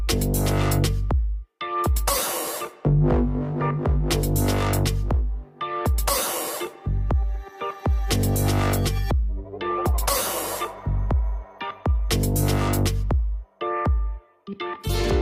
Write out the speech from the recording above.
(no speech)